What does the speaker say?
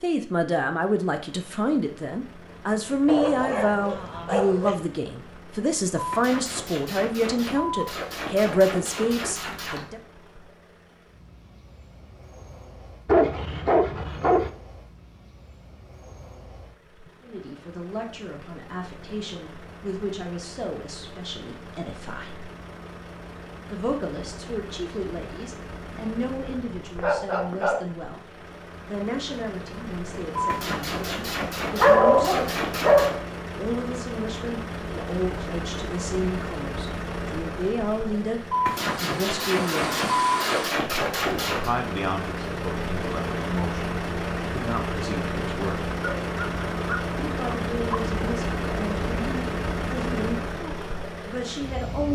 Faith, madame, I would like you to find it then. As for me, I vow, I love the game, for this is the finest sport I have yet encountered. Hairbreadth escapes, for the lecture upon affectation with which I was so especially edified. The vocalists were chiefly ladies, and no individual sang less than well. Their nationality, once they had set foundation, was universal. All of us Englishmen were all pledged to the same cause, to obey our leader, to rescue the world. Despite the objects of both intellect and emotion, could not proceed to its work. He probably was a whisper, and but she had only